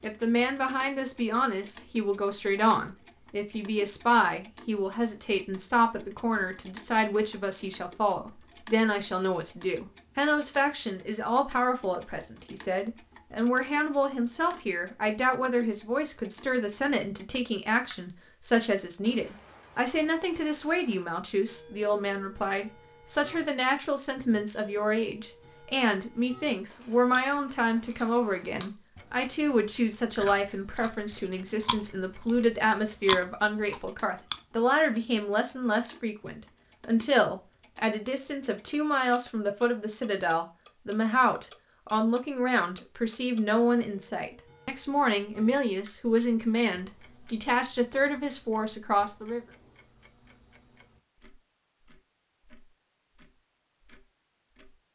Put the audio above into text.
If the man behind us be honest, he will go straight on. If he be a spy, he will hesitate and stop at the corner to decide which of us he shall follow. Then I shall know what to do. Hanno's faction is all-powerful at present, he said, and were Hannibal himself here, I doubt whether his voice could stir the Senate into taking action such as is needed. I say nothing to dissuade you, Malchus, the old man replied. Such are the natural sentiments of your age. And, methinks, were my own time to come over again, I too would choose such a life in preference to an existence in the polluted atmosphere of ungrateful Carthage. The latter became less and less frequent, until, at a distance of 2 miles from the foot of the citadel, the Mahout, on looking round, perceived no one in sight. Next morning, Emilius, who was in command, detached a third of his force across the river.